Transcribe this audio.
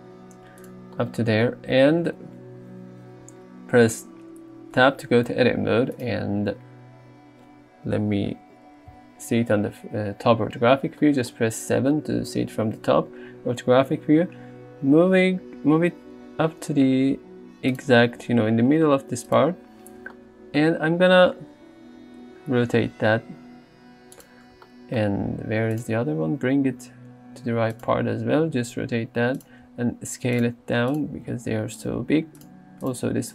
up to there, and press tab to go to edit mode, and let me see it on the top orthographic view. Just press 7 to see it from the top orthographic view. Move it up to the exact, in the middle of this part, and I'm gonna rotate that. And where is the other one? Bring it to the right part as well. Just rotate that and scale it down because they are so big. Also this